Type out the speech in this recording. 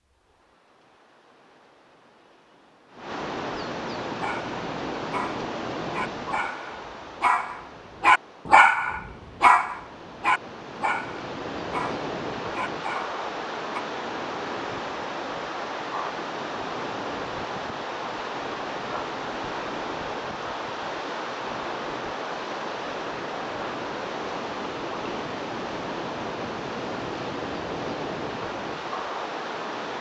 (no speech)